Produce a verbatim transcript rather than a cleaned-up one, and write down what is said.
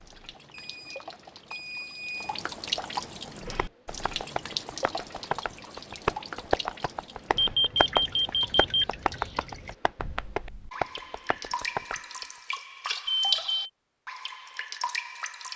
(no speech)